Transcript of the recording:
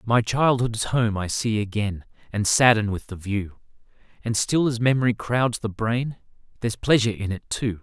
My childhood's home I see again, and sadden with the view. And still as memory crowds the brain, there's pleasure in it too.